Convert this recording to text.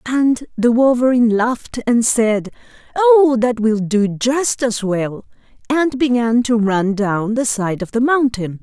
And the Wolverine laughed and said, "Oh, that will do just as well," and began to run down the side of the mountain.